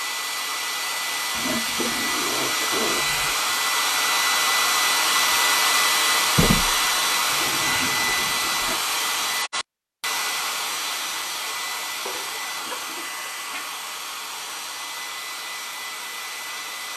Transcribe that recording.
(no speech)